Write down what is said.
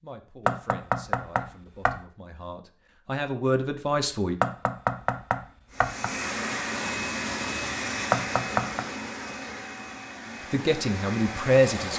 "My poor friend," said I from the bottom of my heart, "I have a word of advice for you. Forgetting how many prayers it is